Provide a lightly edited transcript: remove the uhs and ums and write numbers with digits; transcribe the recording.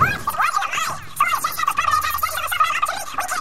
(no speech)